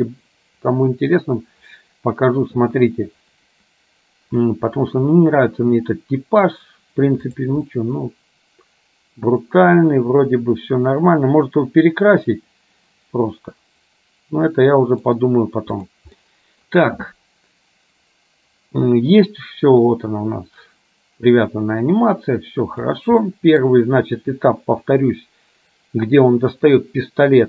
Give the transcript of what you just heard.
Кому интересно, покажу, смотрите. Потому что не нравится мне этот типаж. В принципе, ну что, брутальный, вроде бы все нормально. Может его перекрасить просто. Но это я уже подумаю потом. Так. Есть все, вот она у нас. Привязанная анимация, все хорошо. Первый, значит, этап, повторюсь, где он достает пистолет.